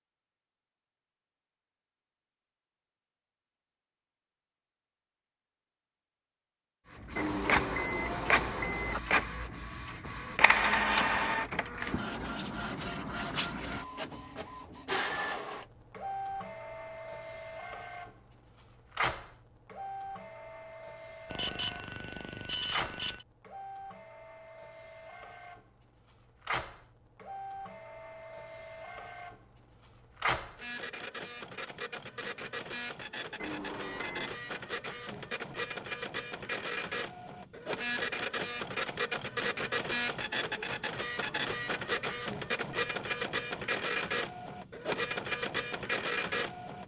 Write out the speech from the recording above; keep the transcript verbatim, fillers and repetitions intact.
(no speech)